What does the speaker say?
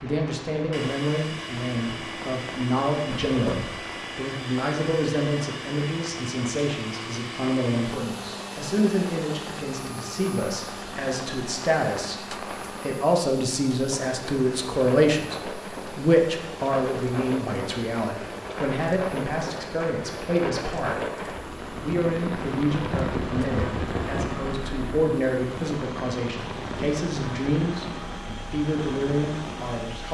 The understanding of memory and of knowledge in general, the recognizable resemblance of energies and sensations is of fundamental importance. As soon as an image begins to deceive us as to its status, it also deceives us as to its correlations, which are what we mean by its reality. When habit and past experience play this part, we are in the region of the permitted as opposed to ordinary physical causation. Cases of dreams, fever, delirium are